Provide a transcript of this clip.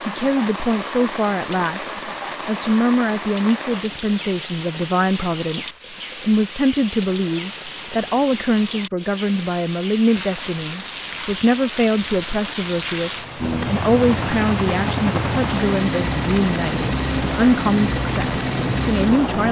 He carried the point so far at last as to murmur at the unequal dispensations of divine providence, and was tempted to believe that all occurrences were governed by a malignant destiny, which never failed to oppress the virtuous, and always crowned the actions of such villains as the Green Knight with uncommon success, since a new trial